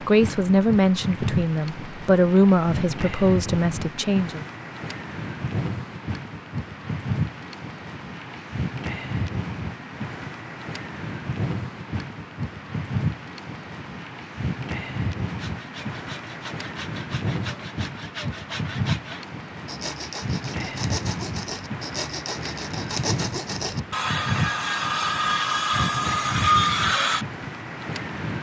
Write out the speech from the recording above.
Grace was never mentioned between them, but a rumor of his proposed domestic changes.